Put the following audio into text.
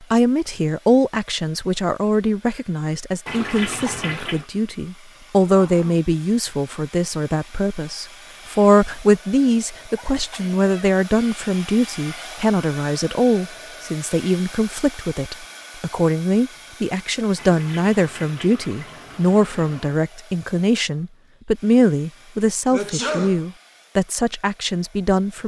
I omit here all actions which are already recognized as inconsistent with duty, although they may be useful for this or that purpose, for with these the question whether they are done from duty cannot arise at all, since they even conflict with it. Accordingly, the action was done neither from duty nor from direct inclination, but merely with a selfish view, that such actions be done from